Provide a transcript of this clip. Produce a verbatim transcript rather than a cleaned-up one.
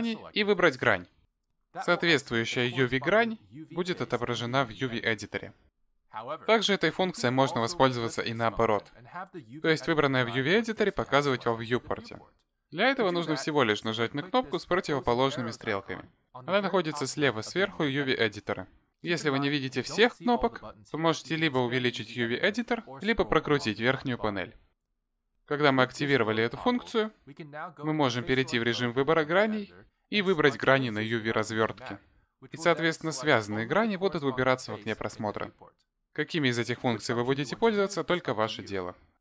и выбрать грань. Соответствующая ю ви-грань будет отображена в ю ви-эдиторе. Также этой функцией можно воспользоваться и наоборот. То есть выбранное в ю ви-эдиторе показывать во вьюпорте. Для этого нужно всего лишь нажать на кнопку с противоположными стрелками. Она находится слева сверху ю ви-эдитора. Если вы не видите всех кнопок, то можете либо увеличить ю ви-эдитор, либо прокрутить верхнюю панель. Когда мы активировали эту функцию, мы можем перейти в режим выбора граней и выбрать грани на ю ви-развертке. И, соответственно, связанные грани будут выбираться в окне просмотра. Какими из этих функций вы будете пользоваться, только ваше дело.